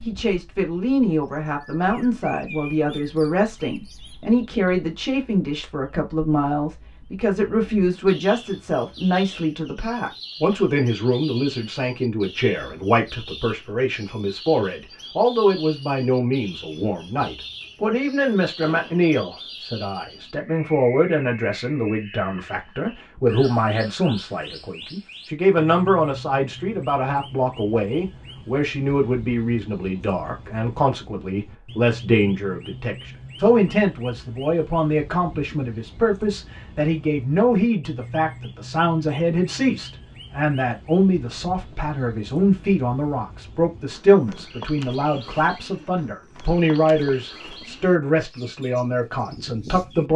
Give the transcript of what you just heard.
He chased Fidilini over half the mountainside while the others were resting, and he carried the chafing dish for a couple of miles because it refused to adjust itself nicely to the pack. Once within his room, the lizard sank into a chair and wiped the perspiration from his forehead, although it was by no means a warm night. "Good evening, Mr. McNeil," said I, stepping forward and addressing the Wigtown factor, with whom I had some slight acquaintance. She gave a number on a side street about a half-block away, where she knew it would be reasonably dark, and consequently less danger of detection. So intent was the boy upon the accomplishment of his purpose that he gave no heed to the fact that the sounds ahead had ceased, and that only the soft patter of his own feet on the rocks broke the stillness between the loud claps of thunder. Pony riders stirred restlessly on their cots and tucked the